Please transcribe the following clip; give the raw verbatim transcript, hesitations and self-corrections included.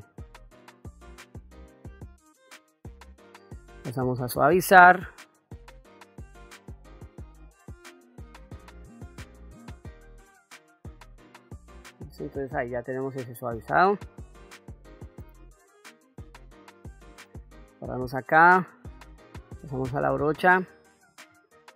Empezamos a suavizar. Entonces ahí ya tenemos ese suavizado. Paramos acá, pasamos a la brocha